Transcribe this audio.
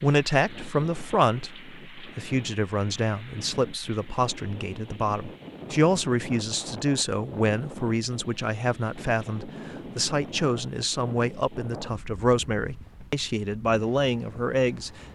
When attacked from the front, the fugitive runs down and slips through the postern gate at the bottom. She also refuses to do so when, for reasons which I have not fathomed, the site chosen is some way up in the tuft of rosemary, satiated by the laying of her eggs